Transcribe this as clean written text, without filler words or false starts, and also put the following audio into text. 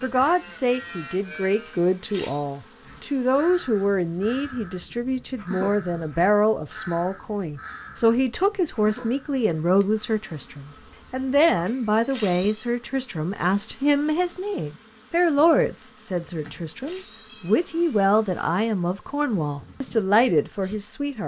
For God's sake he did great good to all. To those who were in need he distributed more than a barrel of small coin. So he took his horse meekly and rode with Sir Tristram. And then by the way Sir Tristram asked him his name. Fair lords, said Sir Tristram, wit ye well that I am of Cornwall. He was delighted for his sweetheart.